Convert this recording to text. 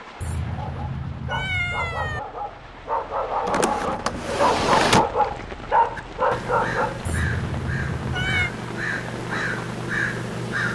(no speech)